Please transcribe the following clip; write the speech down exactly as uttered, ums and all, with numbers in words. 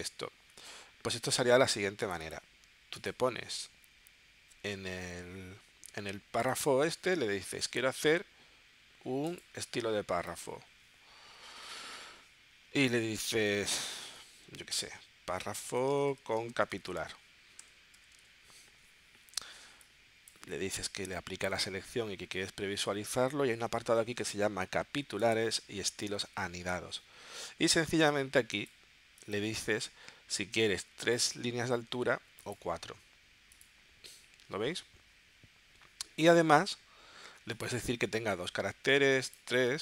esto. Pues esto sería de la siguiente manera. Tú te pones en el, en el párrafo este, le dices, quiero hacer un estilo de párrafo. Y le dices, yo qué sé, párrafo con capitular. Le dices que le aplica la selección y que quieres previsualizarlo, y hay un apartado aquí que se llama capitulares y estilos anidados. Y sencillamente aquí le dices si quieres tres líneas de altura o cuatro. ¿Lo veis? Y además le puedes decir que tenga dos caracteres, tres